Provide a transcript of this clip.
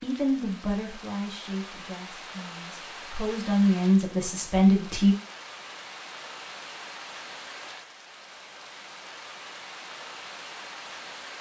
Even the butterfly-shaped gas cones posed on the ends of the suspended teeth